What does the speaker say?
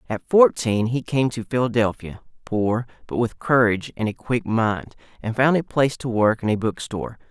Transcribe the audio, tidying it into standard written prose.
At 14, he came to Philadelphia, poor but with courage and a quick mind, and found a place to work in a bookstore.